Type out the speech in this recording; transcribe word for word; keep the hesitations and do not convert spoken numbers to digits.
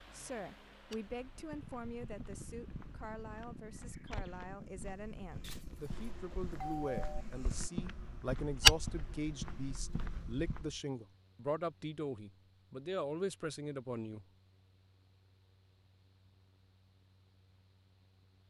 Sir, we beg to inform you that the suit Carlisle versus Carlisle is at an end. The heat rippled the blue air, and the sea, like an exhausted caged beast, licked the shingle. Brought up Tito, he, but they are always pressing it upon you.